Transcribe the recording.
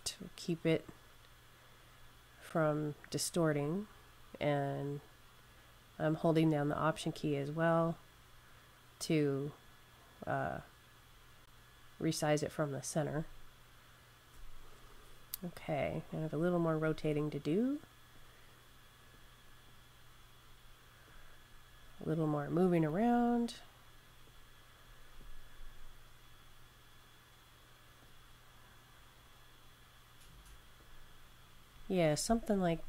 to keep it from distorting, and I'm holding down the Option key as well to resize it from the center. Okay, I have a little more rotating to do. A little more moving around. Yeah, something like